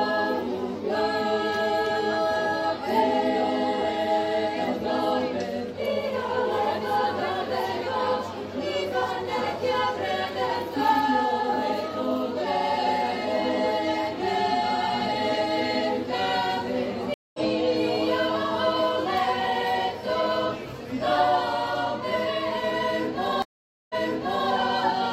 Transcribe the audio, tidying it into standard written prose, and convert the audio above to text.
(no speech)